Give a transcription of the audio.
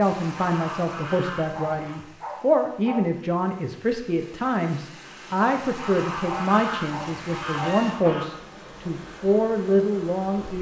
I often find myself the horseback riding, or even if John is frisky at times, I prefer to take my chances with the one horse to 4 little long